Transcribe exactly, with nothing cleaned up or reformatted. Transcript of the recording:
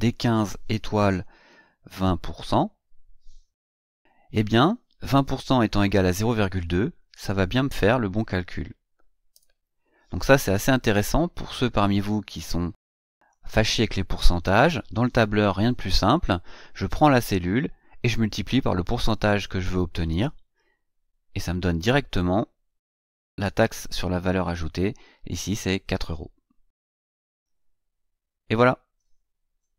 des quinze étoiles vingt pour cent, eh bien, vingt pour cent étant égal à zéro virgule deux, ça va bien me faire le bon calcul. Donc ça, c'est assez intéressant pour ceux parmi vous qui sont fâchés avec les pourcentages. Dans le tableur, rien de plus simple. Je prends la cellule et je multiplie par le pourcentage que je veux obtenir. Et ça me donne directement la taxe sur la valeur ajoutée. Ici, c'est quatre euros. Et voilà.